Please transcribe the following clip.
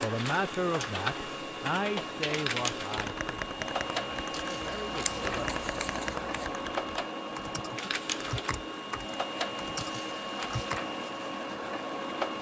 For the matter of that, I say what I think, and I care very little what others say.